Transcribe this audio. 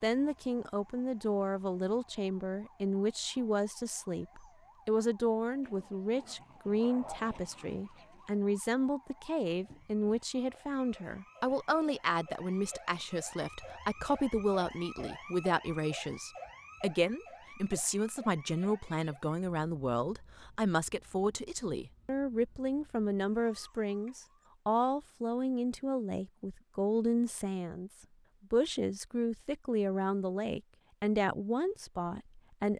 Then the king opened the door of a little chamber in which she was to sleep. It was adorned with rich green tapestry and resembled the cave in which she had found her. I will only add that when Mr. Ashurst left, I copied the will out neatly, without erasures. Again, in pursuance of my general plan of going around the world, I must get forward to Italy. Rippling from a number of springs, all flowing into a lake with golden sands. Bushes grew thickly around the lake, and at one spot an